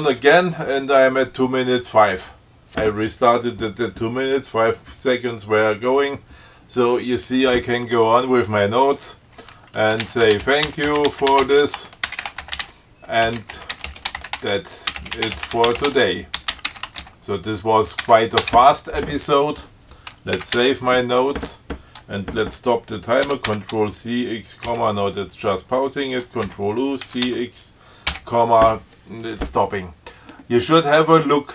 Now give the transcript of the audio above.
again, and I am at 2 minutes 5. I restarted at the 2 minutes 5 seconds where I'm going. So you see I can go on with my notes and say thank you for this, and that's it for today. So this was quite a fast episode. Let's save my notes and let's stop the timer. Control C, X, comma, no, that's just pausing it. Control U, C, X, comma, it's stopping. You should have a look